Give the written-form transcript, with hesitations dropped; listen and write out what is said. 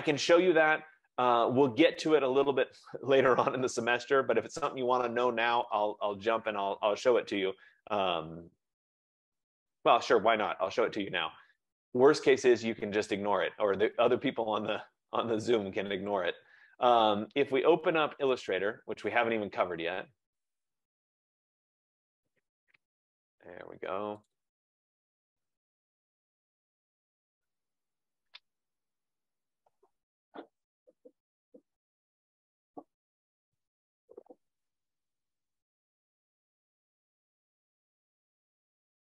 can show you that. We'll get to it a little bit later on in the semester, but if it's something you want to know now, I'll jump and I'll show it to you. Well, sure, why not? I'll show it to you now. Worst case is you can just ignore it, or the other people on the Zoom can ignore it. If we open up Illustrator, which we haven't even covered yet. There we go.